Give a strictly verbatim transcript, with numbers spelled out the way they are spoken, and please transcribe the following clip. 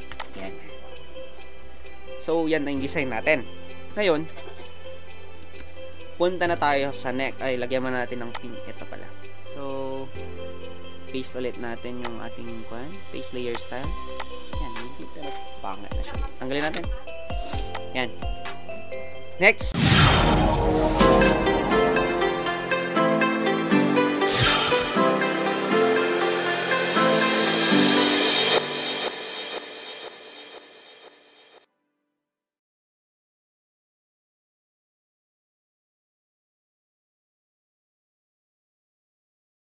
Yan. So, yan na yung design natin. Ngayon, punta na tayo sa neck. Ay, lagyan mo natin ng pink. Ito pala. So, paste ulit natin yung ating kwan. Paste layer style. Yan, hindi talaga pangat na siya. Tanggalin natin. Yan. Next!